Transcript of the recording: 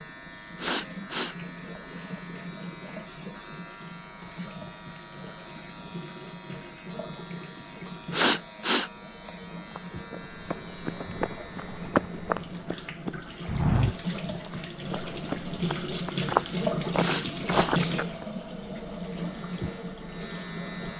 (no speech)